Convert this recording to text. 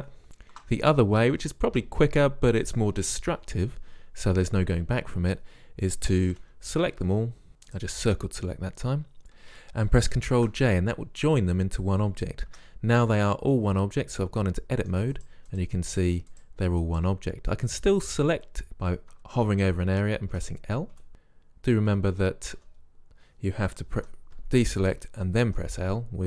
The other way, which is probably quicker but it's more destructive, so there's no going back from it, is to select them all. I just circled select that time, and press Ctrl J, and that will join them into one object. Now they are all one object, so I've gone into edit mode and you can see they're all one object. I can still select by hovering over an area and pressing L. Do remember that you have to deselect and then press L